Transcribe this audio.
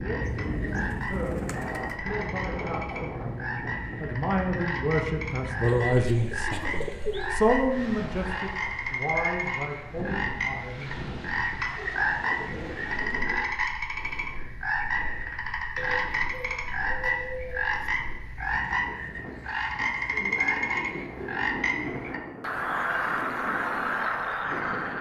Admired and worshipped as the rising sun, solemn, majestic, wise, like holy eyes.